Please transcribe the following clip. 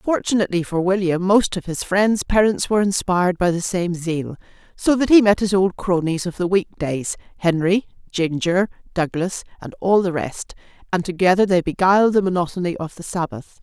Fortunately for William, most of his friends' parents were inspired by the same zeal, so that he met his old cronies of the weekdays, Henry, Ginger, Douglas, and all the rest, and together they beguiled the monotony of the Sabbath.